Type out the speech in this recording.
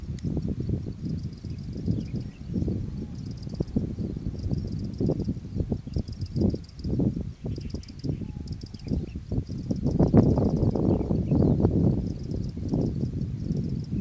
(no speech)